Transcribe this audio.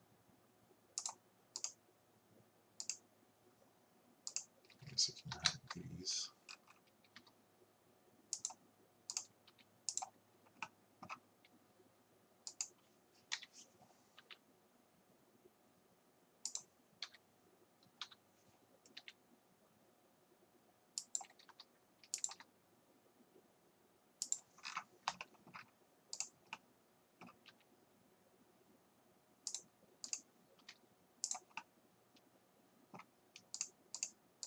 I guess I can have these.